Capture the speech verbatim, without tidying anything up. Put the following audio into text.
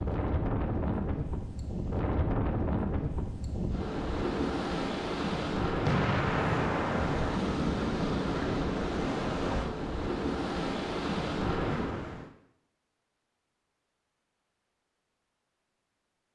(no speech)